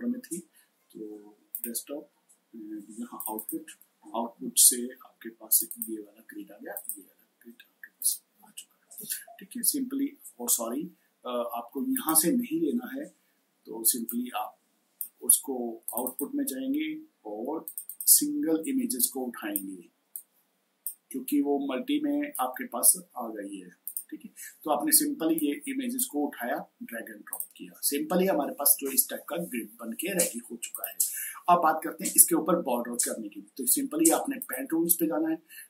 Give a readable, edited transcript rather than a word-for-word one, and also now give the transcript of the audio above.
में थी। तो डेस्कटॉप यहाँ आउटपुट से आपके पास ये वाला ग्रिड आ गया, ये वाला ग्रिड आपके पास आ चुका है। ठीक है, सिंपली और सॉरी आपको यहाँ से नहीं लेना है, तो सिंपली आप उसको आउटपुट में जाएंगे और सिंगल इमेजेस को उठाएंगे, क्योंकि वो मल्टी में आपके पास आ गई है। ठीक है, तो आपने सिंपली ये इमेजेस को उठाया, ड्रैग एंड ड्रॉप किया, सिंपली हमारे पास जो इस टाइप का ग्रिड बन के रेडी हो चुका है। अब बात करते हैं इसके ऊपर बॉर्डर करने की। तो सिंपली आपने पेन टूल्स पे जाना है,